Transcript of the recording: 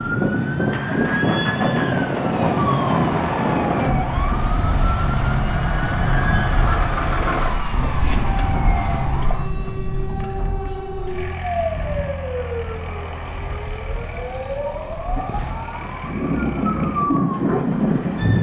(no speech)